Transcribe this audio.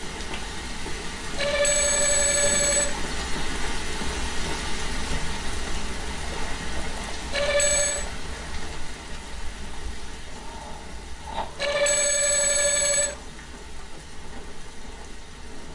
(no speech)